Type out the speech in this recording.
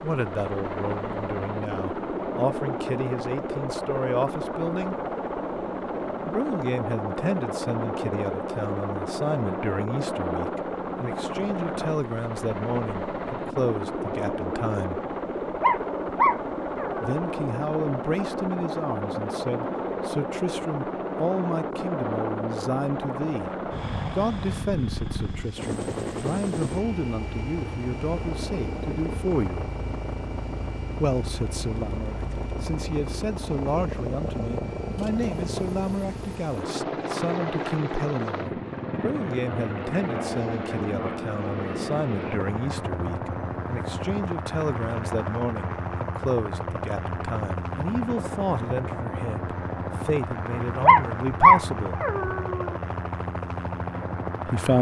What had that old rodent doing now? Offering Kitty his 18-story office building? Burlingame had intended sending Kitty out of town on an assignment during Easter week. An exchange of telegrams that morning had closed the gap in time. Then King Howell embraced him in his arms and said, "Sir Tristram, all my kingdom I will resign to thee." "God defend," said Sir Tristram, "for I am beholden unto you for your daughter's sake to do for you." "Well," said Sir Lamorak, "since ye have said so largely unto me, my name is Sir Lamorak de Galis, son unto King Pellinore." Burlingame had intended sending Kitty out of town on an assignment during Easter week. An exchange of telegrams that morning had closed the gap in time. An evil thought had entered her head. Fate had made it honorably possible. He found